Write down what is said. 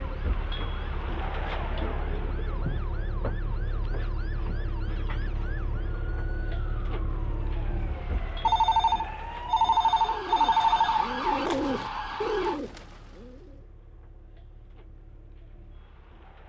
(no speech)